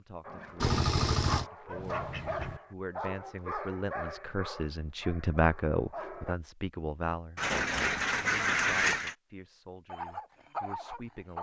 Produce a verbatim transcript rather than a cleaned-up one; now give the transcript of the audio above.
talked us through before, who were advancing with relentless curses and chewing tobacco with unspeakable valor, amid the shadows of fierce soldiery who were sweeping along